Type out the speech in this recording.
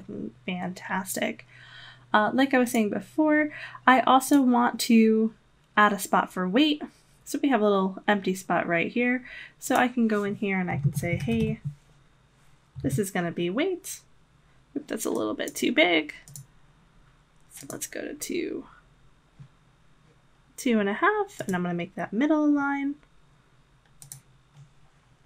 fantastic. Like I was saying before, I also want to add a spot for weight. So we have a little empty spot right here. So I can go in here and I can say, hey, this is going to be weight. Oop, that's a little bit too big. So let's go to 2.5, and I'm going to make that middle line.